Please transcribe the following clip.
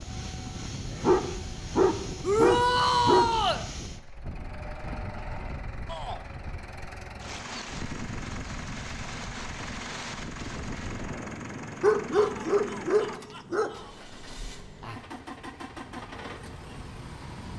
(no speech)